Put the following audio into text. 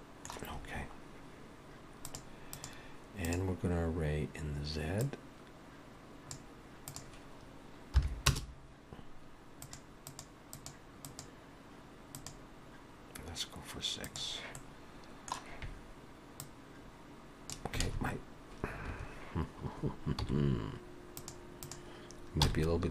Okay. And we're going to array in the Z. Let's go for 6. Okay, might be a little bit